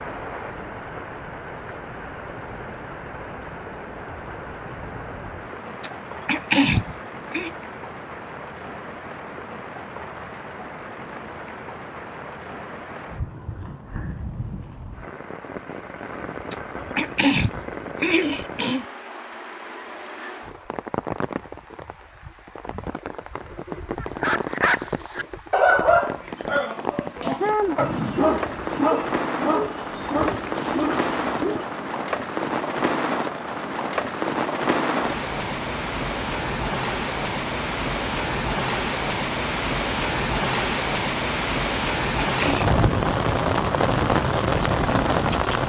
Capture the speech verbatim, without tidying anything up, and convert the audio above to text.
(no speech)